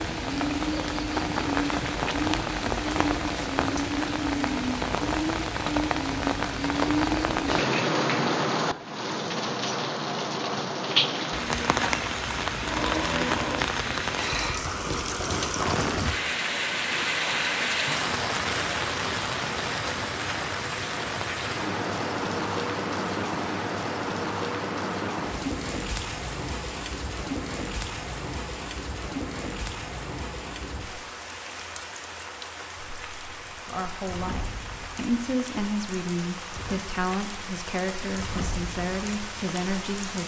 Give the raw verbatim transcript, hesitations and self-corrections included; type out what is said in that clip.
Our whole life. Acquaintances and his reading, his talent, his character, his sincerity, his energy, his